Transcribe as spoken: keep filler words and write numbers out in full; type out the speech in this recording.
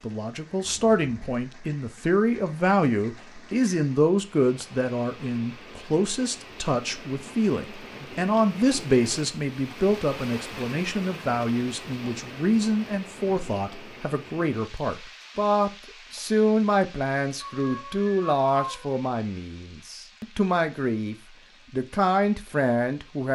The logical starting point in the theory of value is in those goods that are in closest touch with feeling, and on this basis may be built up an explanation of values in which reason and forethought have a greater part. But soon my plans grew too large for my means. To my grief, the kind friend who had